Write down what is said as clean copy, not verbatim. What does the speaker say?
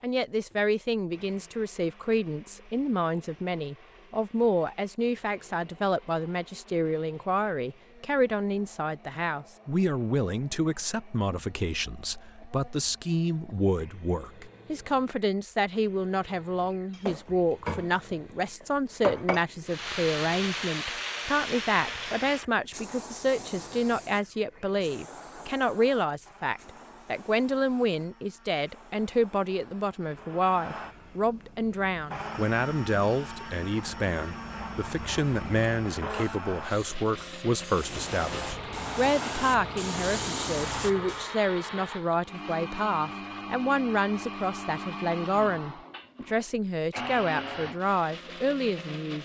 And yet this very thing begins to receive credence, in the minds of many, of more as new facts are developed by the magisterial inquiry carried on inside the House. We are willing to accept modifications, but the scheme would work. His confidence that he will not have long his walk for nothing rests on certain matters of prearrangement. Partly that, but as much because the searchers do not as yet believe, cannot realise the fact, that Gwendolyn Wynne is dead and her body at the bottom of the Wye, robbed and drowned. When Adam Delved and Eve Spann, the fiction that man is incapable of housework was first established. Rare the park in Herefordshire through which there is not a right-of-way path, and one runs across that of Llangorren, dressing her to go out for a drive earlier than usual.